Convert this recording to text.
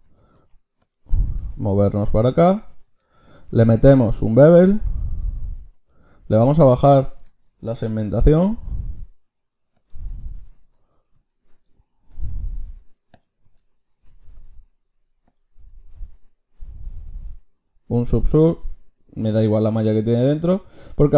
movernos para acá. Le metemos un bevel. Le vamos a bajar la segmentación. Un sub, me da igual la malla que tiene dentro, porque